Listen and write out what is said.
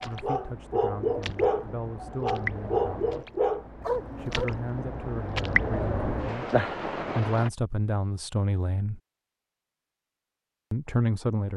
Her feet touched the ground again. Belle was still laying near the ground. She put her hands up to her hair, breathing quickly, and glanced up and down the stony lane. Turning suddenly to